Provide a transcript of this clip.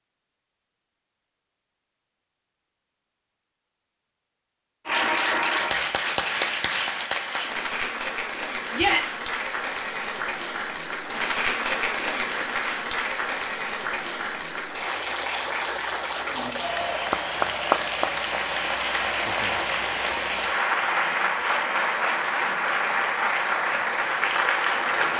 Yes.